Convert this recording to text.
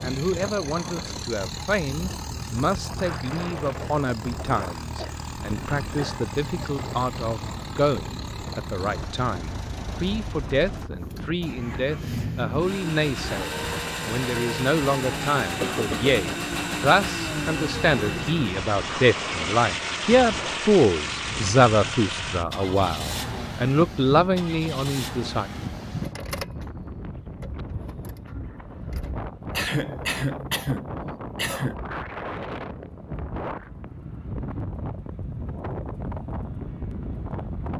and whoever wanteth to have fame must take leave of honour betimes, and practice the difficult art of going at the right time. Free for death and free in death, a holy naysayer, when there is no longer time for yea. Thus understandeth he about death and life. Here paused Zarathustra a while, and looked lovingly on his disciple.